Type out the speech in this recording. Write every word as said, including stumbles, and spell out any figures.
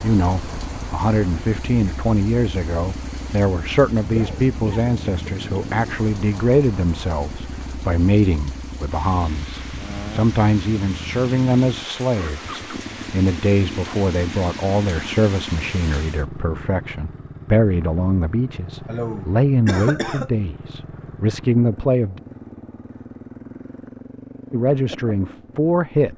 you know, one hundred fifteen or twenty years ago, there were certain of these people's ancestors who actually degraded themselves by mating with the Hans, sometimes even serving them as slaves in the days before they brought all their service machinery to perfection. Buried along the beaches, Hello. lay in wait for days, risking the play of registering four hits